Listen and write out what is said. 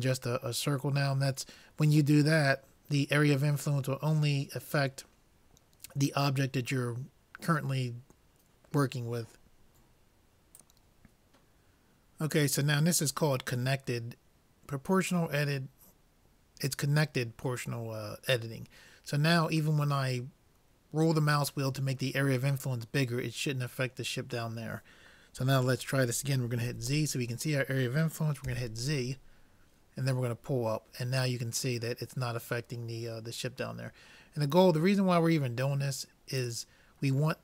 just a circle now. And that's when you do that, the area of influence will only affect the object that you're currently working with. Okay, so now this is called connected proportional edit. It's connected proportional editing. So now even when I roll the mouse wheel to make the area of influence bigger, it shouldn't affect the ship down there. So now let's try this again. We're going to hit Z so we can see our area of influence. We're going to hit Z, and then we're going to pull up. And now you can see that it's not affecting the ship down there. And the reason why we're even doing this is we want